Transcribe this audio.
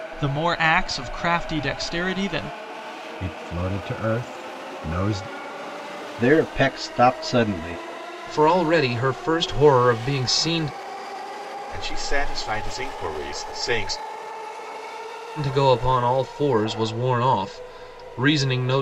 the more acts of crafty dexterity that... It floated to earth, nose... There Peck stopped suddenly. For already her first horror of being seen... And she satisfied his inquiries, saying... To go upon all fours was worn off, reasoning no